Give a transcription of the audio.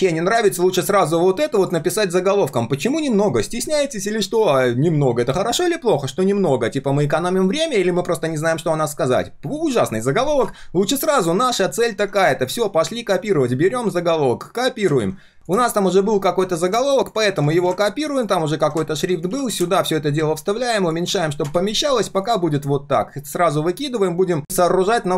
не нравится, лучше сразу вот это вот написать заголовком. Почему немного? Стесняетесь или что? Немного. Это хорошо или плохо, что немного? Типа мы экономим время или мы просто не знаем, что о нас сказать? Ужасный заголовок. Лучше сразу. Наша цель такая-то. Все, пошли копировать. Берем заголовок, копируем. У нас там уже был какой-то заголовок, поэтому его копируем, там уже какой-то шрифт был, сюда все это дело вставляем, уменьшаем, чтобы помещалось, пока будет вот так. Сразу выкидываем, будем сооружать новый.